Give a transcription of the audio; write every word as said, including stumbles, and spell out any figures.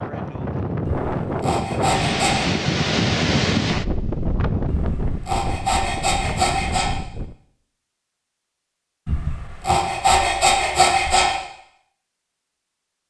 (no speech)